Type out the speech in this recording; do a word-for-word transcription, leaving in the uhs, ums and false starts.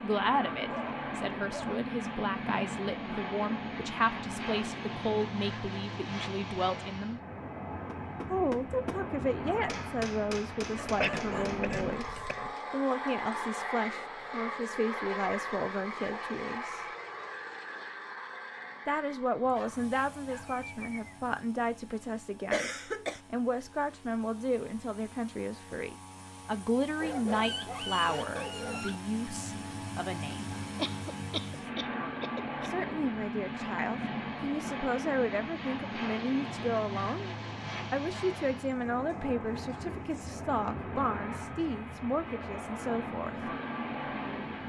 "Glad of it," said Hurstwood, his black eyes lit with a warmth which half displaced the cold make-believe that usually dwelt in them. "Oh, don't talk of it yet," said Rose with a slight tremble in her voice. Then looking at Elsie's flesh, Marsh's face realized full of and shed tears. "That is what Wallace and thousands of Scotchmen have fought and died to protest against, and what Scotchmen will do until their country is free." A glittering night flower, the use of a name. "Certainly, my dear child. Can you suppose I would ever think of permitting you to go alone? I wish you to examine all their papers, certificates of stock, bonds, deeds, mortgages, and so forth."